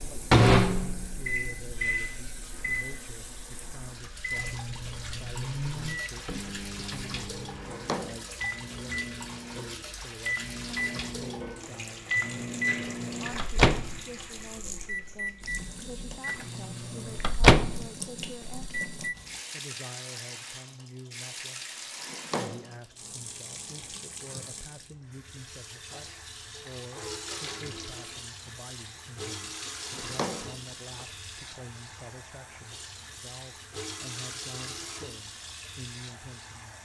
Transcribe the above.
desire had come, he knew not what, and he asked himself if it were a passing weakness of the flesh, or if his passion abiding in him. Well, one that last to claim satisfaction, resolved, and had gone ashore in the intensity